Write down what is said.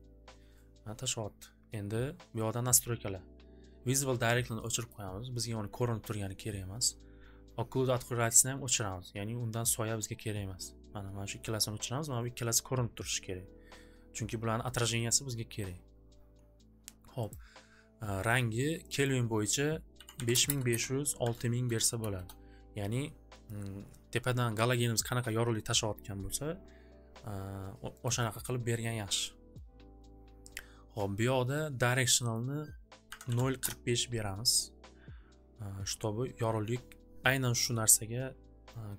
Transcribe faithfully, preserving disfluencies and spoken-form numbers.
Mana tashlayapti. Endi bu yoqda nastroykalar. Visible directly o'chirib qo'yamiz. Bizga uni ko'rinib turgani kerak emas. Occlude открывается ham o'chiramiz. Ya'ni undan soya bizga kerak emas. Mana mana shu ikkalasini o'chiramiz. Mana bu ikkalasi ko'rinib turishi kerak. Chunki bularning отраженияsi bizga kerak. Xo'p. Rangi Kelvin bo'yicha besh ming besh yuz olti ming bersa bo'ladi. Ya'ni tepadan galogenimiz qanaqa yorug'lik tashlayotgan bo'lsa, o'shanaqa qilib bergan yaxshi. Xo'p, bu yoqda directionalni nol qirq besh beramiz. Чтобы yorug'lik aynan shu narsaga